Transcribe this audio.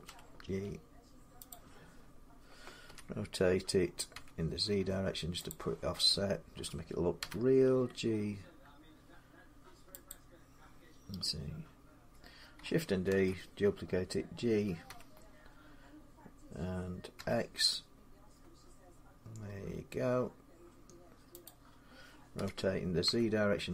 G. Rotate it in the Z direction just to put it offset, just to make it look real. G. And Z. Shift and D, duplicate it. G. And X. There you go. Rotate in the Z direction